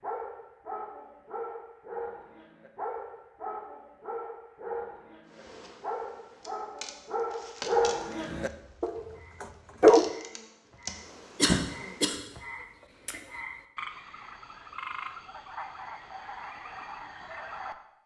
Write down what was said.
(no speech)